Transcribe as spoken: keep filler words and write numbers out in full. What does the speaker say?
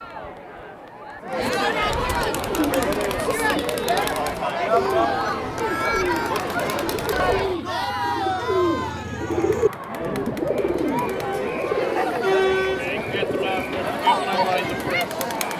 (no speech)